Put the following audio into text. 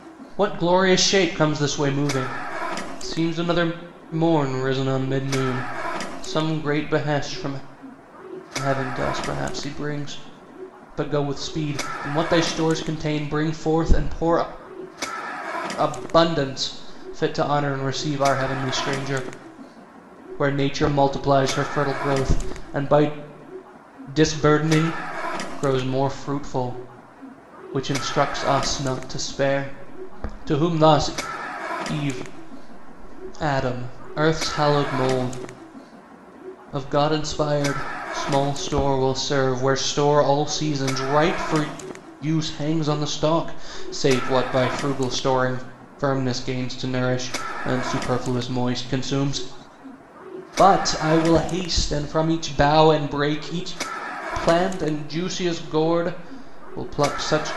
What glorious shape comes this way moving? Seems another morn risen on mid-noon. Some great behest from heaven to us perhaps he brings. But go with speed, and what thy stores contain bring forth and pour abundance, fit to honor and receive our heavenly stranger. Where nature multiplies her fertile growth, and by disburdening grows more fruitful, which instructs us not to spare. To whom thus Eve, Adam, earth's hallowed mold, of God inspired, small store will serve, where store all seasons, right for use hangs on the stalk, save what by frugal storing firmness gains to nourish, and superfluous moist consumes. But I will haste, and from each bough and brake, each plant and juiciest gourd, will pluck such